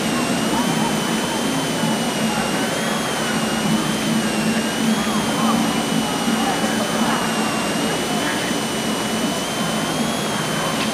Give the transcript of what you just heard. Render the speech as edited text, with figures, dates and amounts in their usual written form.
(no speech)